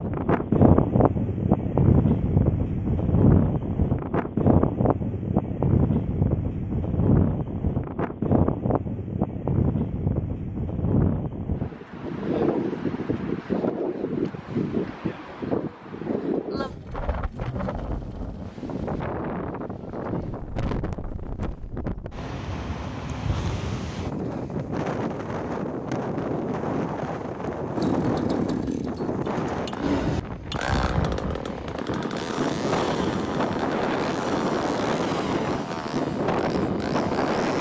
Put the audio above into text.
(no speech)